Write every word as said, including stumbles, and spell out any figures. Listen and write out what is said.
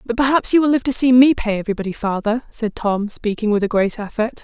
"But perhaps you will live to see me pay everybody, father," said Tom, speaking with a great effort.